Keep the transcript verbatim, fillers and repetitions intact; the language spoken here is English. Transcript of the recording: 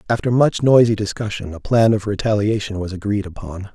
After much noisy discussion, a plan of retaliation was agreed upon.